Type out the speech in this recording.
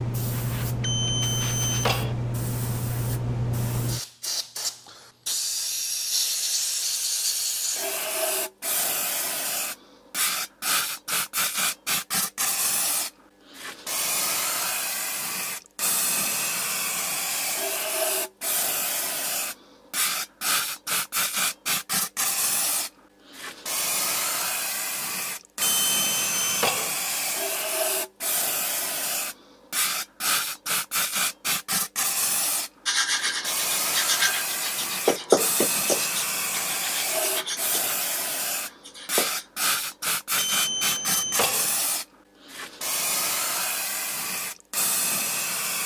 (no speech)